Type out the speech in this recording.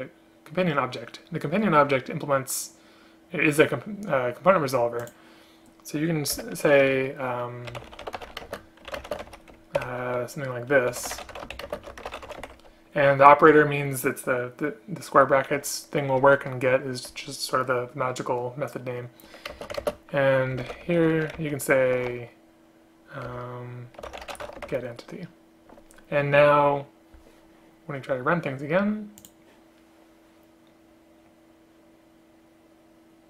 companion object. The companion object is a component resolver. So you can say something like this, and the operator means that the square brackets thing will work, and get is just sort of the magical method name. And here you can say get entity. And now when we try to run things again,